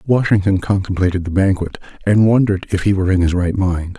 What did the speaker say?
Washington contemplated the banquet and wondered if he were in his right mind.